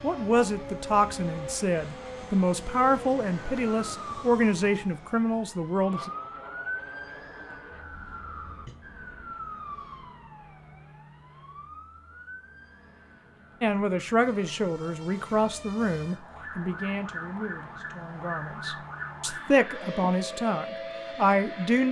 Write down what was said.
What was it the Toxin had said? The most powerful and pitiless organization of criminals the world has... And with a shrug of his shoulders, recrossed the room and began to remove his torn garments. Thick upon his tongue. I do